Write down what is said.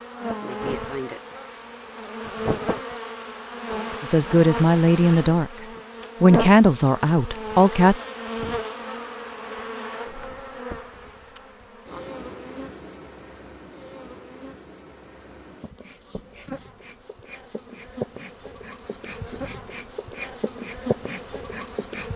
We can't find it. It's as good as my lady in the dark. When candles are out, all cats...